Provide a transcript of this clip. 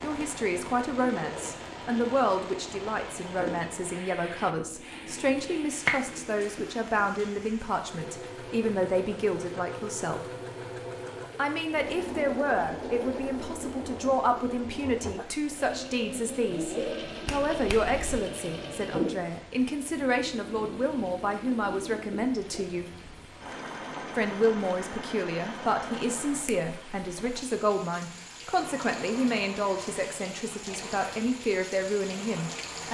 Your history is quite a romance, and the world, which delights in romances in yellow covers, strangely mistrusts those which are bound in living parchment, even though they be gilded like yourself. I mean that if there were, it would be impossible to draw up with impunity 2 such deeds as these. However, Your Excellency, said Andrea, in consideration of Lord Wilmore, by whom I was recommended to you. Friend Wilmore is peculiar, but he is sincere, and as rich as a gold mine. Consequently, he may indulge his eccentricities without any fear of their ruining him.